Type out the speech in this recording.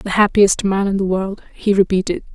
"The happiest man in the world," he repeated.